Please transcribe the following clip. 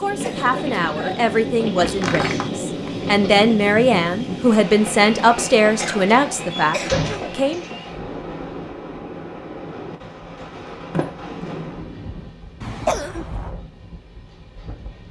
course of half an hour, everything was in readiness. And then Mary Ann, who had been sent upstairs to announce the fact, came.